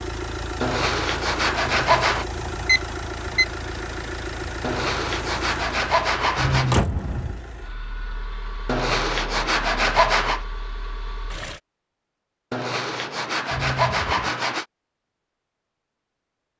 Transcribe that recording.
(no speech)